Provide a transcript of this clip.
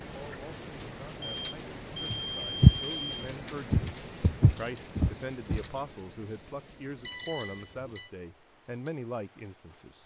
Christ defended the apostles who had plucked ears of corn on the Sabbath day, and many like instances.